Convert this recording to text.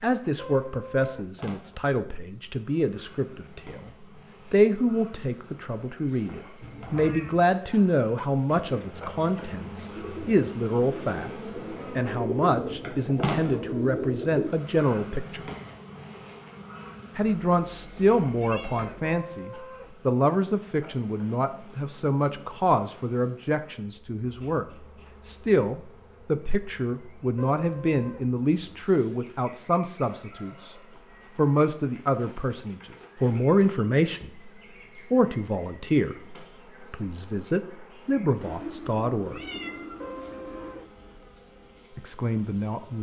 As this work professes in its title page to be a descriptive tale, they who will take the trouble to read it may be glad to know how much of its contents is literal fact, and how much is intended to represent a general picture. Had he drawn still more upon fancy, the lovers of fiction would not have so much cause for their objections to his work. Still, the picture would not have been in the least true without some substitutes for most of the other personages. For more information, or to volunteer, please visit LibriVox.org. Exclaimed the now